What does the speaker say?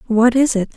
What is it?